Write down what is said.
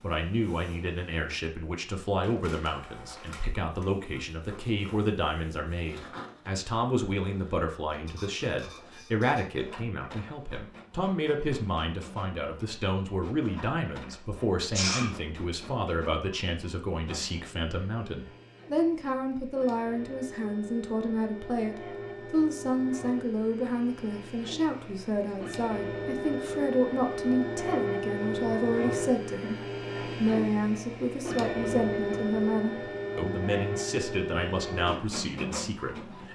But I knew I needed an airship in which to fly over the mountains and pick out the location of the cave where the diamonds are made. As Tom was wheeling the butterfly into the shed, Eradicate came out to help him. Tom made up his mind to find out if the stones were really diamonds before saying anything to his father about the chances of going to seek Phantom Mountain. Then Charon put the lyre into his hands and taught him how to play it, till the sun sank low behind the cliff and a shout was heard outside. I think Fred ought not to need telling again what I have already said to him, Mary answered with a slight resentment in her manner. The men insisted that I must now proceed in secret,